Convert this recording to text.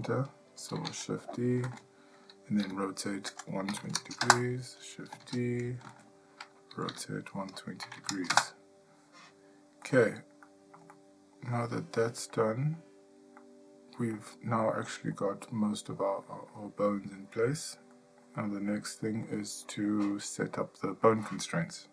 So we'll Shift D, and then rotate 120 degrees, Shift D, rotate 120 degrees. Okay, now that that's done, we've now actually got most of our bones in place. Now the next thing is to set up the bone constraints.